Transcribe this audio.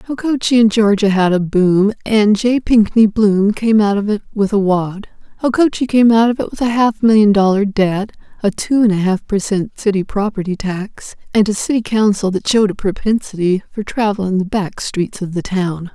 Okochee in Georgia had a boom, and J. Pinkney Bloom came out of it with a wad. Okochee came out of it with a $500,000 debt, a 2.5% city property tax, and a city council that showed a propensity for travel in the back streets of the town.